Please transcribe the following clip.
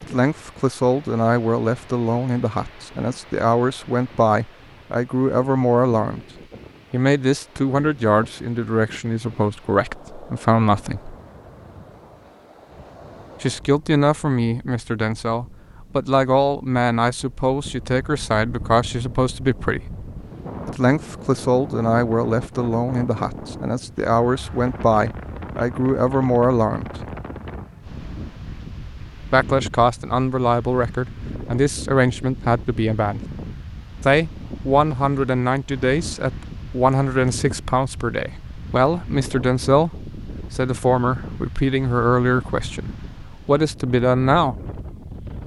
length Clissold and I were left alone in the hut, and as the hours went by, I grew ever more alarmed. He made this 200 yards in the direction he supposed correct, and found nothing. She's guilty enough for me, Mr. Denzel, but like all men, I suppose you take her side because she's supposed to be pretty. At length Clissold and I were left alone in the hut, and as the hours went by, I grew ever more alarmed. Backlash caused an unreliable record, and this arrangement had to be abandoned. Say, 190 days at 106 pounds per day. Well, Mr. Denzel, said the former, repeating her earlier question, what is to be done now?